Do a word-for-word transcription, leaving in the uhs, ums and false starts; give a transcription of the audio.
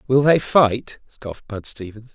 Will they fight? Scoffed Bud Stevens.